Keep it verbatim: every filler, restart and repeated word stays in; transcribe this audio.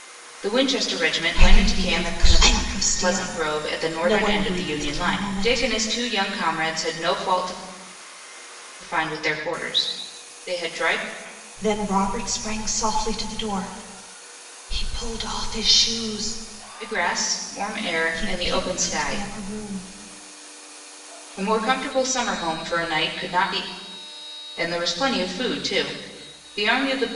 The Winchester Regiment went into camp at Pleasant Grove at the northern end of the Union line. Dick and his two young comrades had no fault to find with their quarters. They had tried. Then Robert sprang softly to the door. He pulled off his shoes. The grass, warm air, and the open sky. A more comfortable summer home for a night could not be. And there was plenty of food, too. The Army of the